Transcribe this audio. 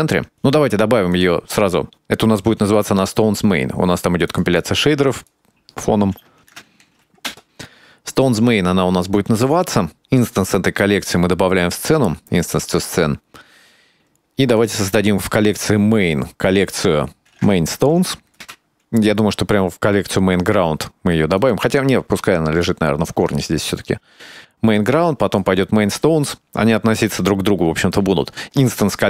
центре. Ну, давайте добавим ее сразу. Это у нас будет называться на Stones Main. У нас там идет компиляция шейдеров фоном. Stones Main, она у нас будет называться. Инстанс этой коллекции мы добавляем в сцену. Инстанс to scene. И давайте создадим в коллекции Main коллекцию Main Stones. Я думаю, что прямо в коллекцию Main Ground мы ее добавим. Хотя нет, пускай она лежит, наверное, в корне здесь все-таки. Main Ground, потом пойдет Main Stones. Они относиться друг к другу, в общем-то, будут. Инстанс